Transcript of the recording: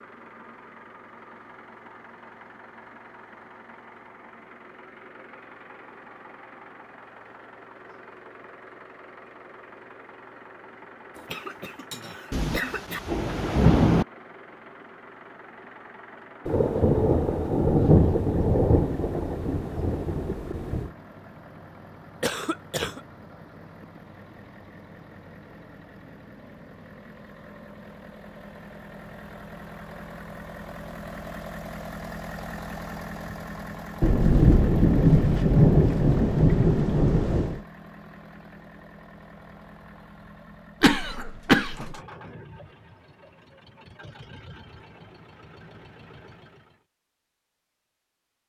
(no speech)